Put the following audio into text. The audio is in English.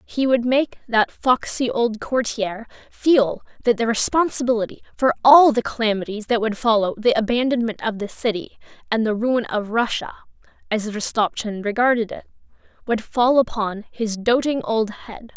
He would make that foxy old courtier feel that the responsibility for all the calamities that would follow the abandonment of the city and the ruin of Russia, as Rostopchin regarded it, would fall upon his doting old head.